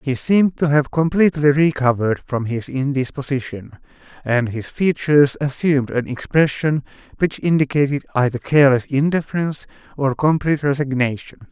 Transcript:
He seemed to have completely recovered from his indisposition, and his features assumed an expression which indicated either careless indifference or complete resignation.